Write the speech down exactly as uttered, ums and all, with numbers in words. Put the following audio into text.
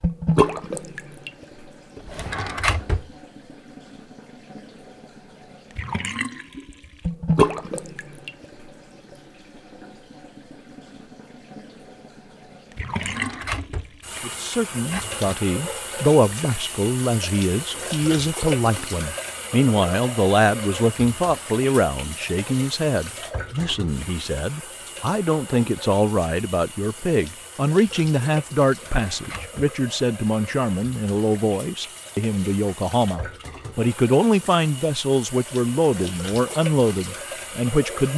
Certain, thought he, though a rascal as he is, he is a polite one. Meanwhile, the lad was looking thoughtfully around, shaking his head. "Listen," he said, "I don't think it's all right about your pig." On reaching the half-dark passage, Richard said to Moncharmin in a low voice, him to Yokohama, but he could only find vessels which were loaded or unloaded, and which could